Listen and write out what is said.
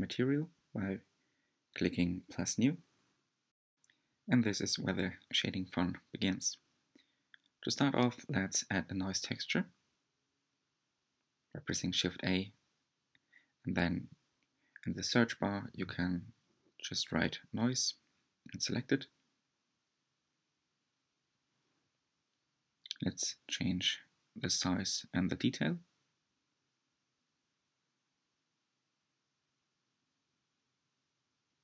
material by clicking +New, and this is where the shading fun begins. To start off, let's add a noise texture by pressing Shift-A, and then in the search bar you can just write noise and select it. Let's change the size and the detail.